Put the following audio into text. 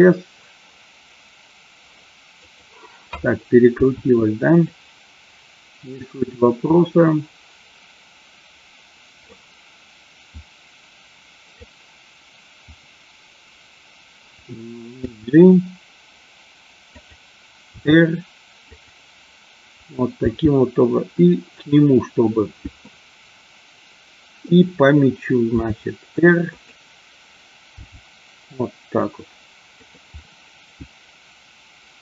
Yes, так, перекрутилось, да? Не суть вопроса. G, R, вот таким вот образом, и к нему, чтобы, и по мячу, значит, R, вот так вот.